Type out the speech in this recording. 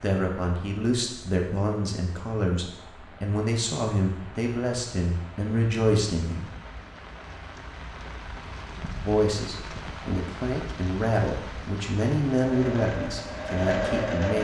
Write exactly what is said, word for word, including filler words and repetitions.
Thereupon he loosed their bonds and collars, and when they saw him, they blessed him and rejoiced in him. Voices, and the clank and rattle which many men with weapons cannot keep from making